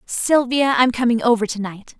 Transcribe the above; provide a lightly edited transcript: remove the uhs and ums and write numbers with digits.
Sylvia, I'm coming over tonight.